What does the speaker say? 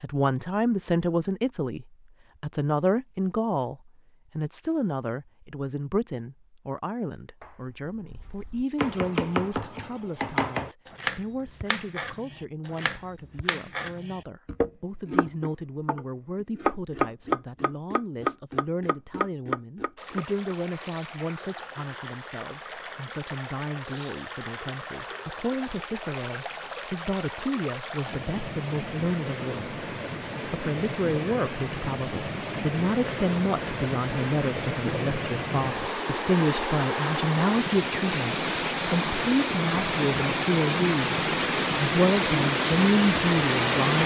At one time the center was in Italy, at another in Gaul, and at still another it was in Britain, or Ireland, or Germany. For even during the most troublous times, there were centers of culture in one part of Europe or another. Both of these noted women were worthy prototypes of that long list of learned Italian women who during the Renaissance won such honor for themselves and such undying glory for their country. According to Cicero, his daughter Tullia was the best and most learned of women, but her literary work, it is probable, did not extend much beyond her letters to her illustrious father. Distinguished by originality of treatment, complete mastery of the material used, as well as by genuine beauty in rhyme